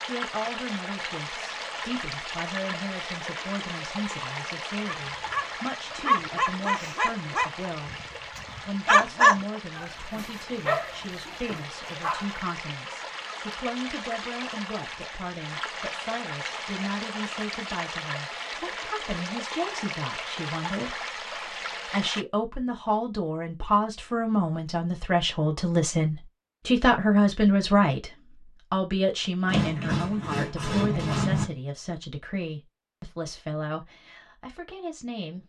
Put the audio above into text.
Yet all her mother's gifts, deepened by her inheritance of Morgan intensity and sincerity, much too of the Morgan firmness of will. When Jocelyn Morgan was 22, she was famous over 2 continents. She clung to Deborah and wept at parting, but Silas did not even say goodbye to her. What company has Josie got, she wondered, as she opened the hall door and paused for a moment on the threshold to listen. She thought her husband was right, albeit she might in her own heart deplore the necessity of such a decree. Worthless fellow. I forget his name.